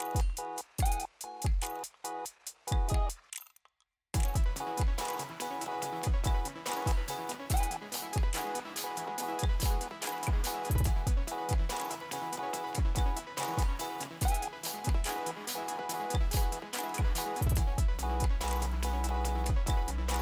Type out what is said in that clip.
(no speech)